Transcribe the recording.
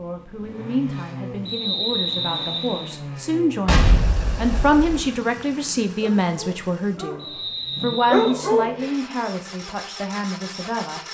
who in the meantime had been giving orders about the horse, soon joined her, and from him she directly received the amends which were her due; for while he slightly and carelessly touched the hand of Isabella,